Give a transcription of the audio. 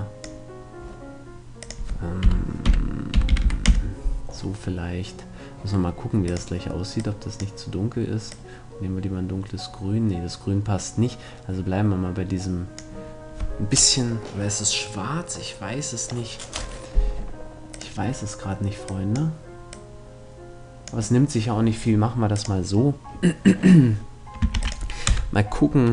So vielleicht. Müssen wir mal gucken, wie das gleich aussieht, ob das nicht zu dunkel ist. Nehmen wir lieber ein dunkles Grün. Ne, das Grün passt nicht. Also bleiben wir mal bei diesem ein bisschen, oder ist es schwarz? Ich weiß es nicht. Ich weiß es gerade nicht, Freunde. Aber es nimmt sich ja auch nicht viel. Machen wir das mal so. Mal gucken.